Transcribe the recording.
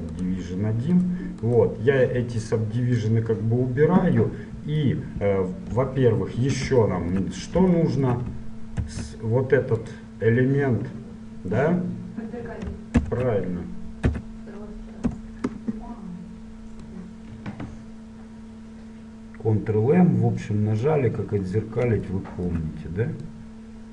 Subdivision 1. Вот, я эти Subdivision как бы убираю. И, во-первых, еще нам что нужно? Вот этот элемент, да? Правильно. Ctrl-M, в общем, нажали, как отзеркалить, вы помните, да?